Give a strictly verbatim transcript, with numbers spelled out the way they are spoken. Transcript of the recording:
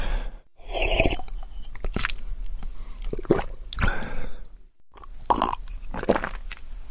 (no speech)